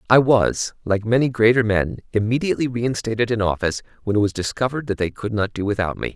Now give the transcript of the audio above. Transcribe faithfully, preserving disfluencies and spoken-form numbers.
I was, like many greater men, immediately reinstated in office when it was discovered that they could not do without me.